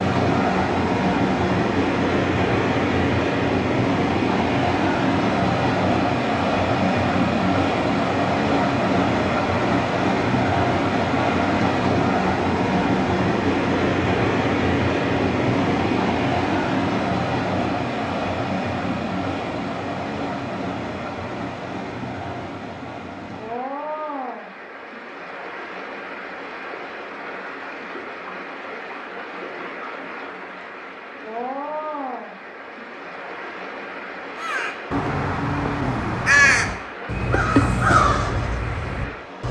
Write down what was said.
(no speech)